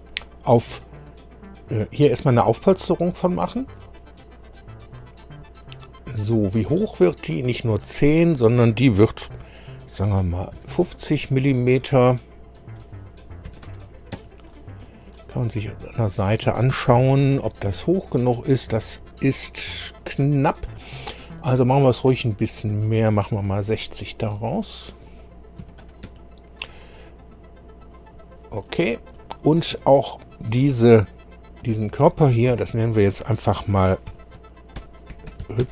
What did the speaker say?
hier erstmal eine Aufpolsterung von machen. So, wie hoch wird die? Nicht nur 10, sondern die wird, sagen wir mal, 50 mm. Kann man sich an der Seite anschauen, ob das hoch genug ist. Das ist knapp. Also machen wir es ruhig ein bisschen mehr. Machen wir mal 60 daraus. Okay. Und auch diesen Körper hier, das nennen wir jetzt einfach mal